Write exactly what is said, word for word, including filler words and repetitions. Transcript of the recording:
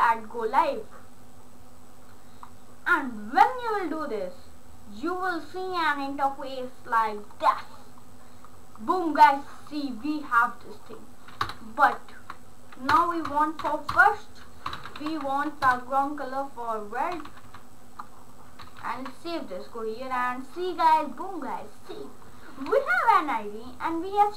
at go live. And when you will do this, you will see an interface like this. Boom guys, see we have this thing. But now we want for first, we want background color for red. And save this, go here and see guys, boom guys, see. We have an I D and we have